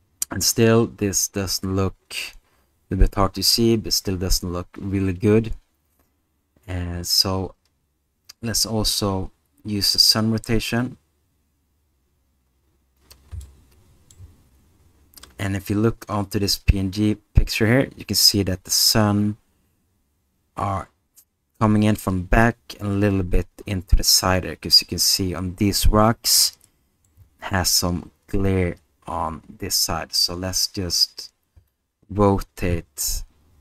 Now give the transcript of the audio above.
And still, this doesn't look a bit hard to see, but still doesn't look really good. So let's also use the sun rotation. And if you look onto this PNG picture here, you can see that the sun are coming in from back and a little bit into the side there, because you can see on these rocks has some glare on this side. So let's just rotate